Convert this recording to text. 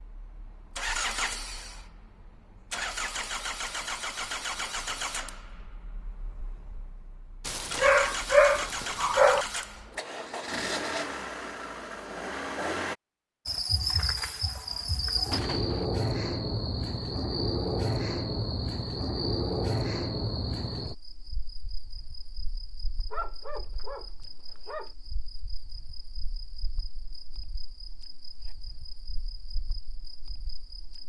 (no speech)